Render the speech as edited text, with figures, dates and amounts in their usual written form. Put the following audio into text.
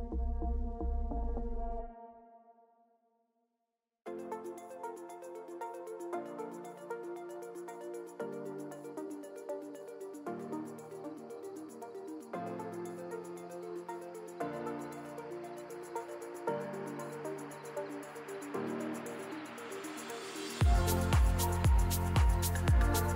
(no speech)